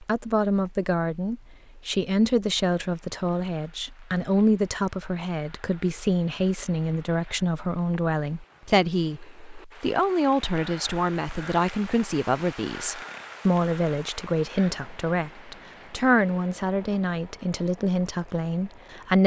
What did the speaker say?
At the bottom of the garden she entered the shelter of the tall hedge, and only the top of her head could be seen hastening in the direction of her own dwelling. Said he, "The only alternatives to our method that I can conceive of are these: smaller village to Great Hintock direct, turn one Saturday night into Little Hintock Lane, and